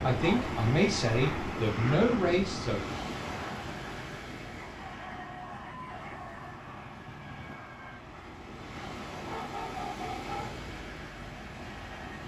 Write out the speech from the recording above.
I think I may say that no race so...